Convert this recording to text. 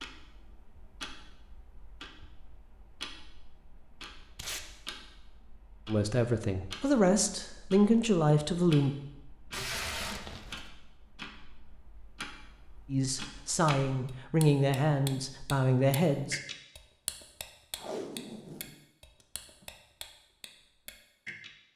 Almost everything. For the rest, Lincoln your life to volume. Sighing, wringing their hands, bowing their heads.